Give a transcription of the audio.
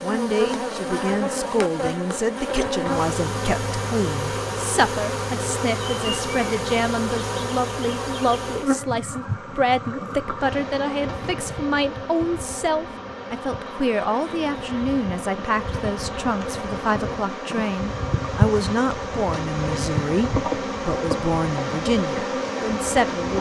One day she began scolding and said the kitchen wasn't kept clean. Supper, I sniffed as I spread the jam on those lovely, lovely slices of bread and thick butter that I had fixed for my own self. I felt queer all the afternoon as I packed those trunks for the 5 o'clock train. I was not born in Missouri, but was born in Virginia. When 7